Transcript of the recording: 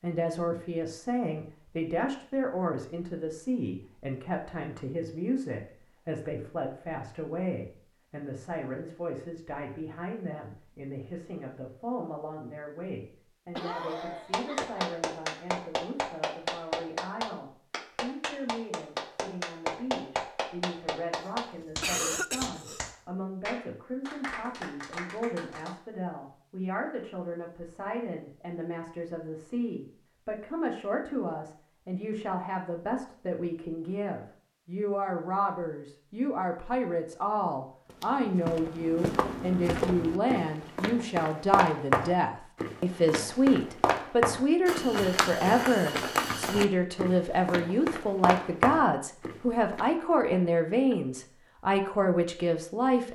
And as Orpheus sang, they dashed their oars into the sea and kept time to his music as they fled fast away. And the sirens' voices died behind them in the hissing of the foam along their way. And now they could see the sirens on Andalusia, the flowery isle, and their maidens sitting on the beach beneath a red rock in the southern sun, among beds of crimson poppies and golden asphodel. We are the children of Poseidon and the masters of the sea. But come ashore to us, and you shall have the best that we can give. You are robbers, you are pirates all. I know you, and if you land, you shall die the death. Life is sweet, but sweeter to live forever. Sweeter to live ever youthful like the gods, who have ichor in their veins, ichor which gives life